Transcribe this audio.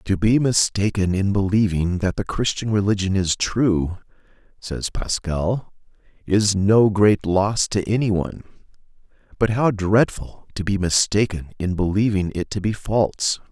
To be mistaken in believing that the Christian religion is true, says Pascal, is no great loss to anyone. But how dreadful to be mistaken in believing it to be false!